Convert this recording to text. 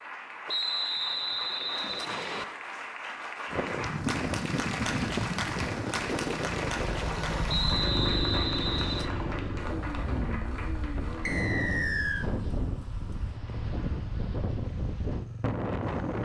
(no speech)